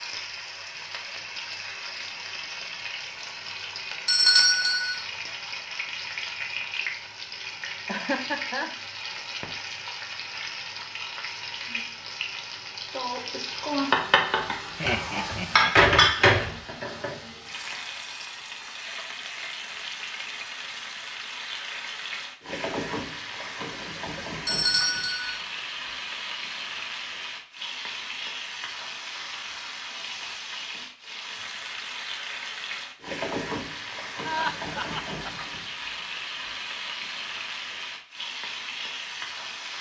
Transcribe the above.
Topik ko.